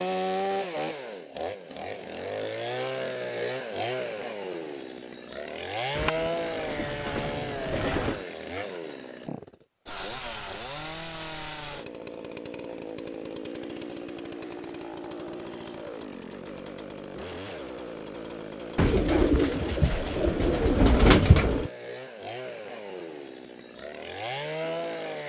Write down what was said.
(no speech)